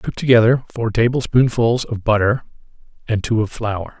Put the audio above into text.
Cook together 4 tablespoonfuls of butter and 2 of flour.